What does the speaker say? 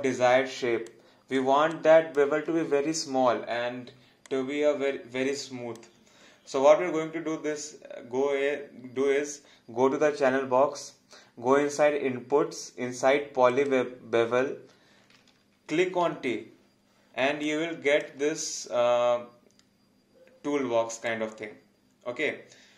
desired shape. We want that bevel to be very small and to be a very smooth. So what we're going to do is go to the channel box, go inside inputs, inside poly bevel, click on T, and you will get this toolbox kind of thing. Okay,